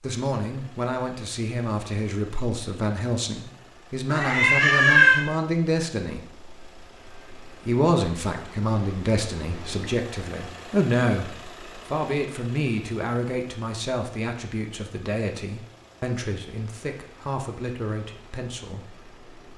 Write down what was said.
This morning, when I went to see him after his repulse of Van Helsing, his manner was that of a man commanding destiny. He was, in fact, commanding destiny, subjectively. Oh no, far be it from me to arrogate to myself the attributes of the deity. Entries in thick, half-obliterated pencil.